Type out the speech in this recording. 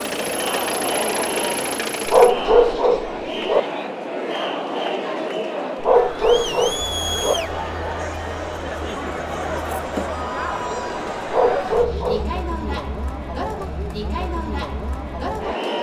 (no speech)